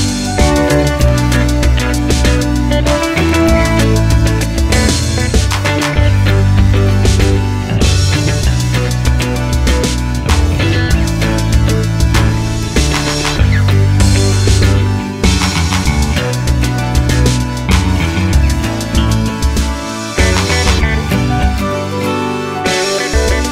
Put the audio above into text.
(no speech)